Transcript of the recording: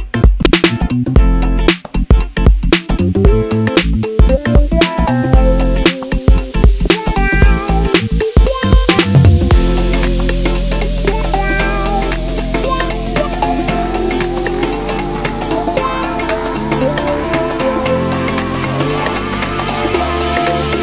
(no speech)